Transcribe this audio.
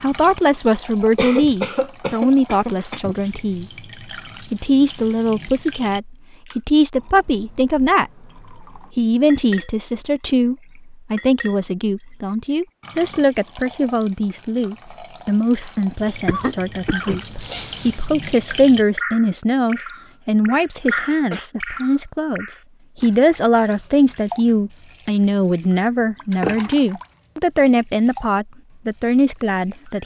How thoughtless was Roberto Liz, the only thoughtless children tease. He teased the little pussycat, he teased the puppy, think of that. He even teased his sister too. I think he was a goop, don't you? Let's look at Percival Beast Loop, the most unpleasant sort of goop. He pokes his fingers in his nose and wipes his hands upon his clothes. He does a lot of things that you, I know, would never do. The turnip in the pot, the turnip is glad that